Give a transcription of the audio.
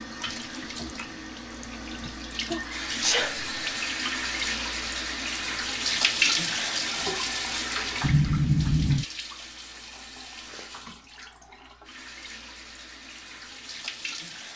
(no speech)